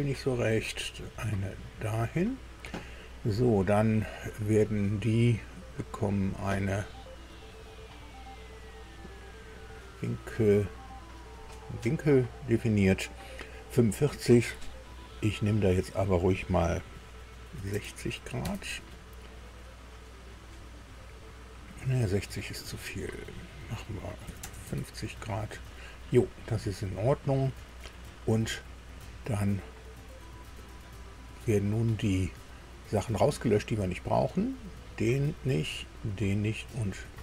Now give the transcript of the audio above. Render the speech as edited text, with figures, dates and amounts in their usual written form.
Nicht so recht, eine dahin. So, dann werden die bekommen eine Winkel definiert 45. Ich nehme da jetzt aber ruhig mal 60 Grad. Ne, 60 ist zu viel. Machen wir 50 Grad. Jo, das ist in Ordnung. Und dann werden nun die Sachen rausgelöscht, die wir nicht brauchen. Den nicht und